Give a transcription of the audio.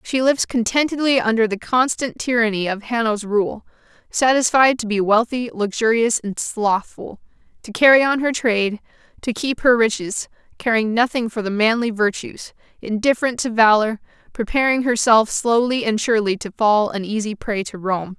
She lives contentedly under the constant tyranny of Hanno's rule, satisfied to be wealthy, luxurious, and slothful, to carry on her trade, to keep her riches, caring nothing for the manly virtues, indifferent to valor, preparing herself slowly and surely to fall an easy prey to Rome.